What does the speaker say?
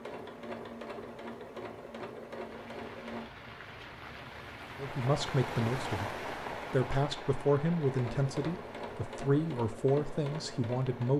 He must make the most of it. There passed before him with intensity the 3 or 4 things he wanted most